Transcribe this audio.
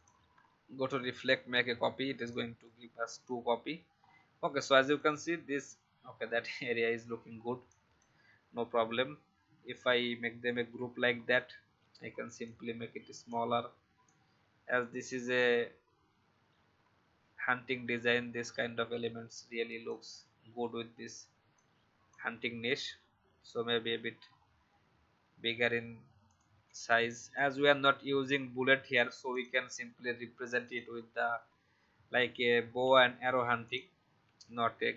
go to reflect, make a copy. It is going to give us 2 copy. Okay, so as you can see this, okay, that area is looking good, no problem. If I make them a group like that, I can simply make it smaller. As this is a hunting design, this kind of elements really looks good with this hunting niche, so maybe a bit bigger in size. As we are not using bullet here, so we can simply represent it with the like a bow and arrow hunting, not a